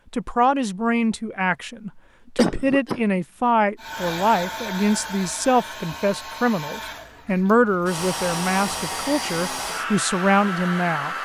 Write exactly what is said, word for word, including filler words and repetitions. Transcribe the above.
to prod his brain to action, to pit it in a fight for life against these self-confessed criminals and murderers with their mask of culture who surrounded him now.